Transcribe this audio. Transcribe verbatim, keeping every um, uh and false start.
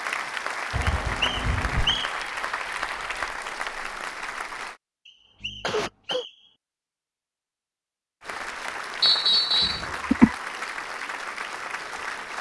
(no speech)